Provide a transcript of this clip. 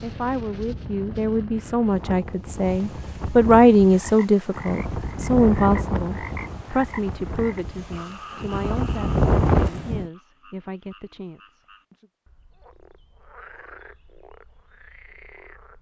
If I were with you, there would be so much I could say, but writing is so difficult, so impossible. Trust me to prove it to him, to my own satisfaction and his, if I get the chance.